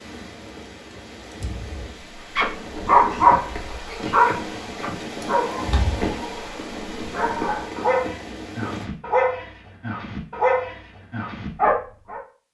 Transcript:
(no speech)